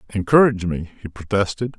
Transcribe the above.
Encourage me, he protested.